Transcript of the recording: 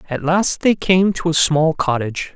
At last they came to a small cottage.